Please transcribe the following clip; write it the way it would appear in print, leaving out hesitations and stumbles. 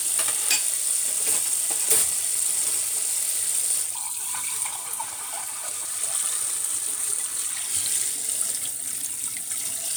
(no speech)